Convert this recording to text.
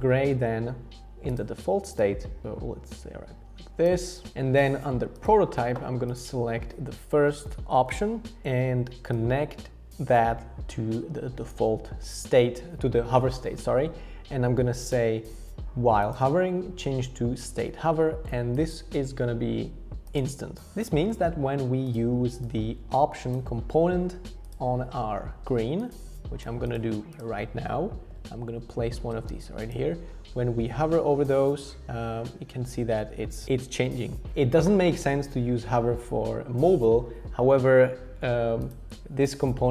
gray then in the default state. So let's say right like this. And then under prototype, I'm going to select the first option and connect that to the default state, to the hover state, sorry. And I'm going to say while hovering, change to state hover, and this is going to be instant. This means that when we use the option component on our green, which I'm going to do right now, I'm going to place one of these right here. When we hover over those, you can see that it's changing. It doesn't make sense to use hover for mobile. However, this component